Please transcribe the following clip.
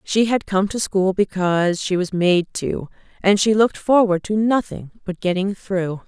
She had come to school because she was made to, and she looked forward to nothing but getting through.